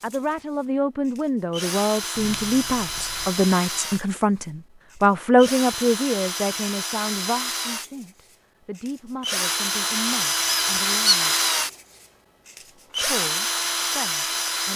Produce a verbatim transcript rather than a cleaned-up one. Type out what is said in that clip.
At the rattle of the opened window, the world seemed to leap out of the night and confront him, while floating up to his ears there came a sound vast and faint, the deep mutter of something immense and alive. Tall, fair,